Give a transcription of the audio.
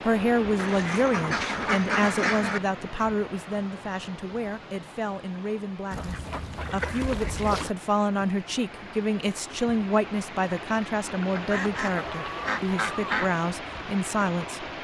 Her hair was luxuriant, and as it was without the powder it was then the fashion to wear, it fell in raven blackness. A few of its locks had fallen on her cheek, giving its chilling whiteness by the contrast a more deadly character to his thick brows. In silence,